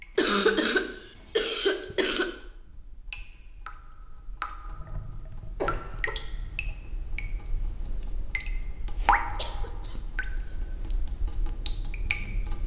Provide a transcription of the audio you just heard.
(no speech)